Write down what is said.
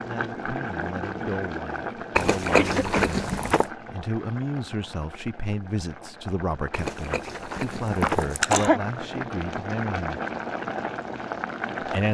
Then Mary let her go wild, and to amuse herself she paid visits to the robber captain, who flattered her till at last she agreed to marry him.